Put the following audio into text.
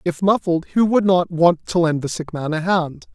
If muffled, who would not want to lend the sick man a hand?